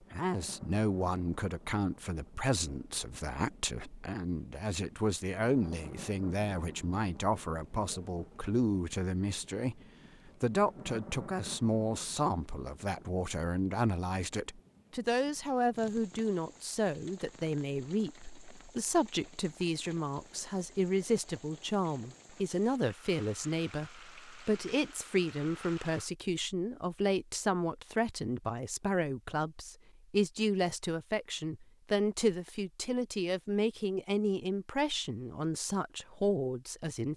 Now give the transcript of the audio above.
As no one could account for the presence of that, and as it was the only thing there which might offer a possible clue to the mystery, the doctor took a small sample of that water and analysed it. To those, however, who do not sow that they may reap, the subject of these remarks has irresistible charm, is another fearless neighbour, but its freedom from persecution, of late somewhat threatened by sparrow clubs, is due less to affection than to the futility of making any impression on such hordes as in